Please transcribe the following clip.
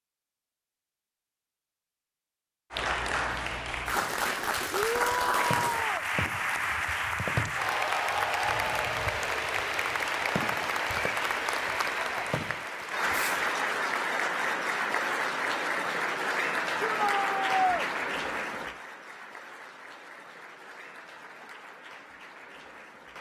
(no speech)